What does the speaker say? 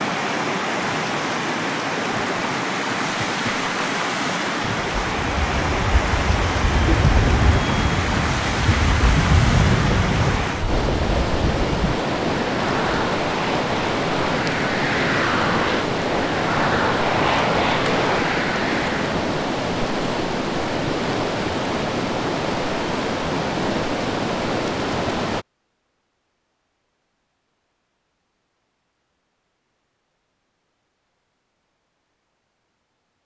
(no speech)